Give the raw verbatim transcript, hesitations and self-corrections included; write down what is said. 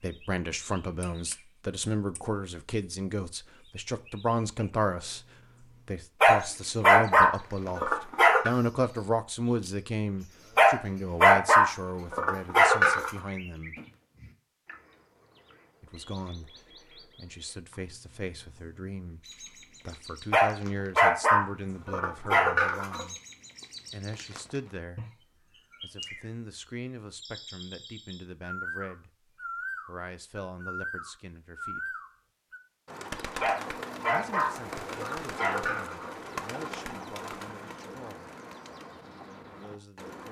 They brandished frontal bones, the dismembered quarters of kids and goats. They struck the bronze cantharos. They tossed the silver elbow up aloft. Down a cleft of rocks and woods they came, trooping to a wide seashore with the red of the sunset behind them. It was gone, and she stood face to face with her dream that for two thousand years had slumbered in the blood of her and her line. And as she stood there, as if within the screen of a spectrum that deepened to the band of red, her eyes fell on the leopard skin at her feet. Doesn't make sense. Those are the